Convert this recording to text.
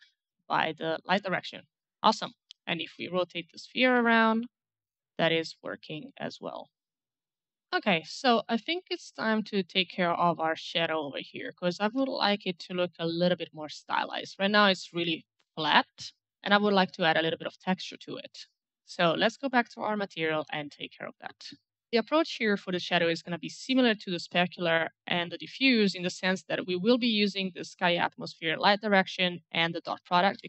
by the light direction. Awesome. And if we rotate the sphere around, that is working as well. Okay, so I think it's time to take care of our shadow over here because I would like it to look a little bit more stylized. Right now it's really flat and I would like to add a little bit of texture to it. So let's go back to our material and take care of that. The approach here for the shadow is going to be similar to the specular and the diffuse in the sense that we will be using the sky atmosphere light direction and the dot product